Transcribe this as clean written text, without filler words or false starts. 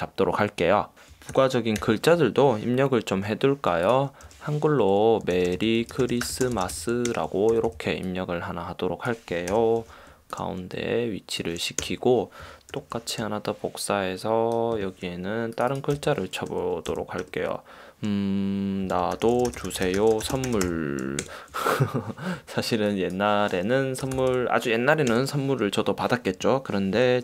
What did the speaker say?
잡도록 할게요. 부가적인 글자들도 입력을 좀 해둘까요? 한글로 메리 크리스마스라고 이렇게 입력을 하나 하도록 할게요. 가운데 위치를 시키고 똑같이 하나 더 복사해서 여기에는 다른 글자를 쳐보도록 할게요. 나도 주세요 선물. 사실은 옛날에는 아주 옛날에는 선물을 저도 받았겠죠. 그런데